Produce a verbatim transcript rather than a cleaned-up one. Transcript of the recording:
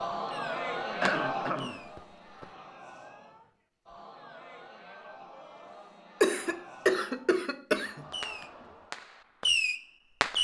(no speech)